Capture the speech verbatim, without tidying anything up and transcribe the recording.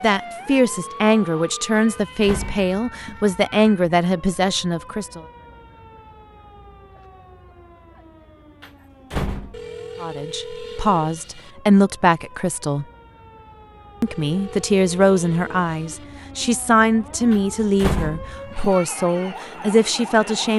That fiercest anger which turns the face pale was the anger that had possession of Crystal. Cottage, paused, and looked back at Crystal. Me, the tears rose in her eyes. She signed to me to leave her, poor soul, as if she felt ashamed.